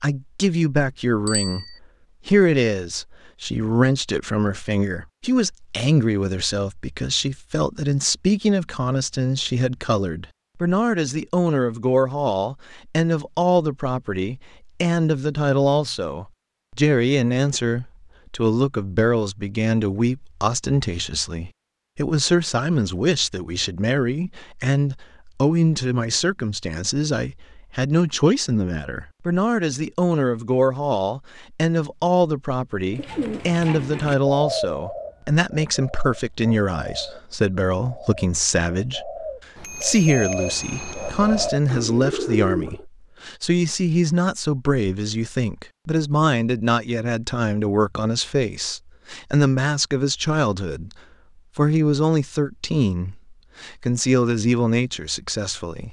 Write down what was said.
I give you back your ring. Here it is." She wrenched it from her finger. She was angry with herself because she felt that in speaking of Coniston she had colored. Bernard is the owner of Gore Hall, and of all the property, and of the title also. Jerry, in answer to a look of Beryl's, began to weep ostentatiously. "It was Sir Simon's wish that we should marry, and, owing to my circumstances, I had no choice in the matter. Bernard is the owner of Gore Hall, and of all the property, and of the title also. And that makes him perfect in your eyes," said Beryl, looking savage. "See here, Lucy, Coniston has left the army. So you see he's not so brave as you think." But his mind had not yet had time to work on his face, and the mask of his childhood, for he was only 13, concealed his evil nature successfully.